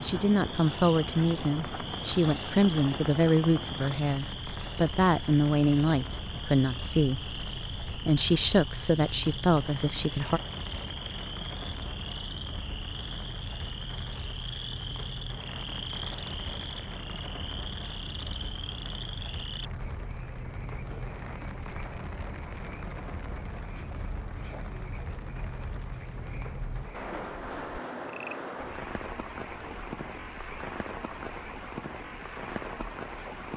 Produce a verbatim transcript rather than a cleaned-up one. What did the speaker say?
She did not come forward to meet him. She went crimson to the very roots of her hair, but that in the waning light he could not see, and she shook so that she felt as if she could hardly